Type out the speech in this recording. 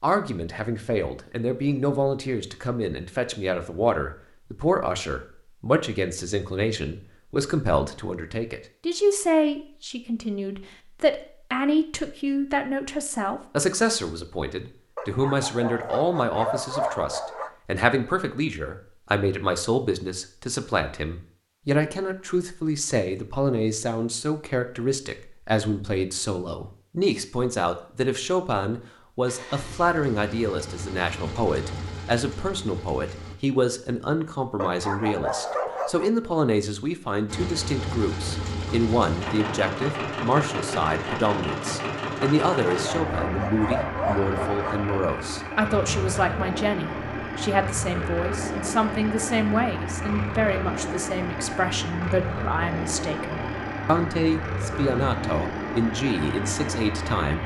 Argument having failed, and there being no volunteers to come in and fetch me out of the water, the poor usher, much against his inclination, was compelled to undertake it. "Did you say," she continued, "that Annie took you that note herself?" A successor was appointed, to whom I surrendered all my offices of trust, and having perfect leisure, I made it my sole business to supplant him. Yet I cannot truthfully say the Polonaise sounds so characteristic as when played solo. Niecks points out that if Chopin was a flattering idealist as a national poet, as a personal poet, he was an uncompromising realist. So in the Polonaises we find two distinct groups. In one, the objective, martial side predominates. In the other is Chopin, the moody, mournful, and morose. I thought she was like my Jenny. She had the same voice, and something the same ways, and very much the same expression, but I am mistaken. Cante Spianato in G in 6/8 time